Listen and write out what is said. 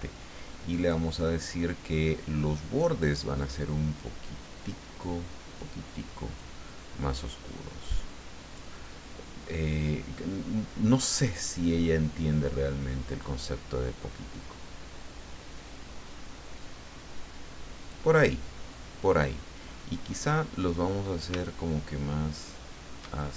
y le vamos a decir que los bordes van a ser un poquitico más oscuros. No sé si ella entiende realmente el concepto de poquitico. Por ahí. Y quizá los vamos a hacer como que más